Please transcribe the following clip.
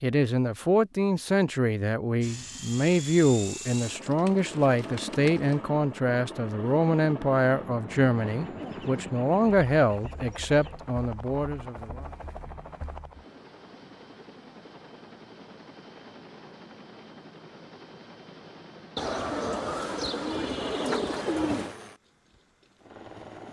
It is in the 14th century that we may view in the strongest light the state and contrast of the Roman Empire of Germany, which no longer held except on the borders of the Rhine.